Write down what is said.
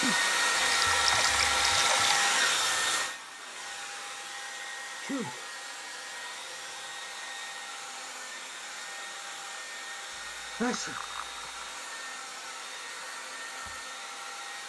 Phew. Nice.